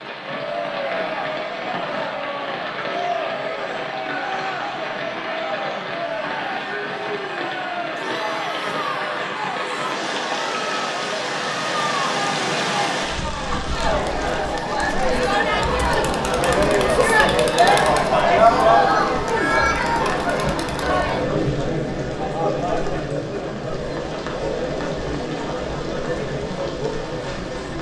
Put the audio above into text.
(no speech)